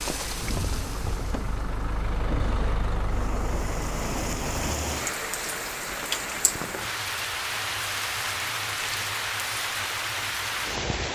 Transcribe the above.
(no speech)